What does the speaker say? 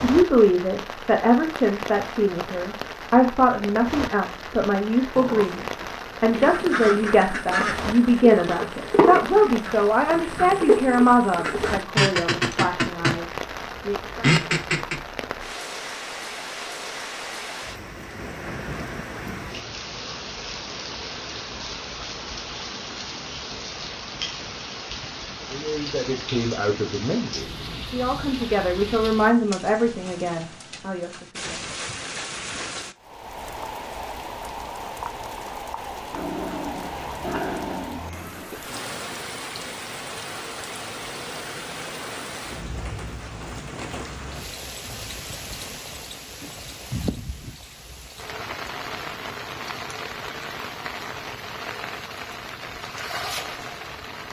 Can you believe it, that ever since that scene with her, I've thought of nothing else but my youthful dreams? And just as though you guessed that, you begin about it. That will be so. I understand you, Karamazov, said Kolya with flashing eyes. That it came out of the memory. We all come together. We shall remind them of everything again. Alyosha said.